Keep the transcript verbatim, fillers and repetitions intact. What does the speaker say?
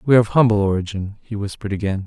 "We are of humble origin," he whispered again.